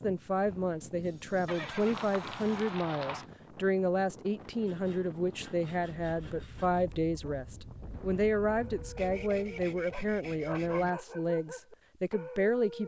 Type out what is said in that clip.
than 5 months they had traveled 2,500 miles, during the last 1,800 of which they had had but 5 days' rest. When they arrived at Skagway, they were apparently on their last legs. They could barely keep